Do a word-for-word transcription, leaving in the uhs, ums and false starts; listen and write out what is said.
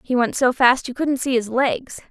He went so fast you couldn't see his legs.